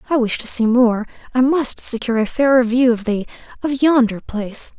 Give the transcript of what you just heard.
I wish to see more. I must secure a fairer view of yonder place.